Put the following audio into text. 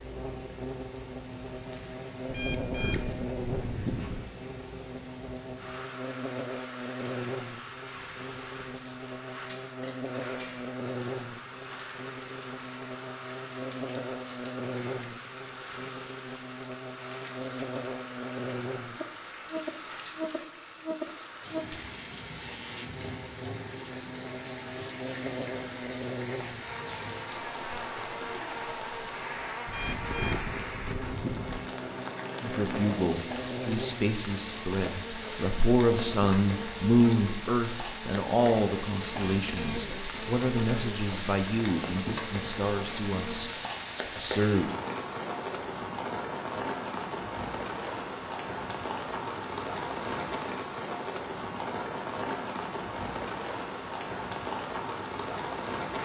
Centrifugal through spaces split, the four of sun, moon, earth, and all the constellations. What are the messages by you from distant stars to us? Surd.